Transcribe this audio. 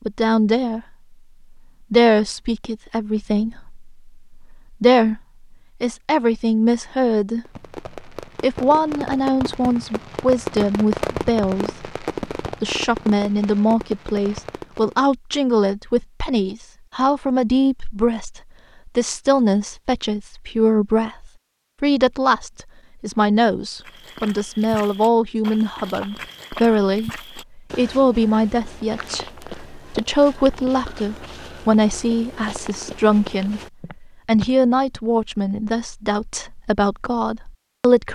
But down there speaketh everything. There is everything misheard. If one announce one's wisdom with bells, the shopman in the marketplace will out-jingle it with pennies. How from a deep breast this stillness fetcheth pure breath. Freed at last is my nose from the smell of all human hubbub. Verily, it will be my death yet, to choke with laughter when I see asses drunken, and hear night watchmen thus doubt about God. Will it